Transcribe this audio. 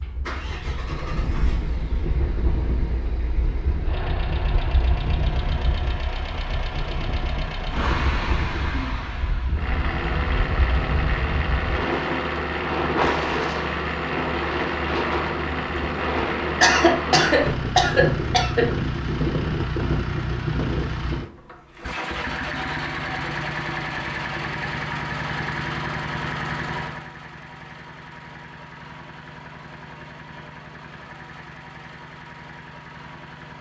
(no speech)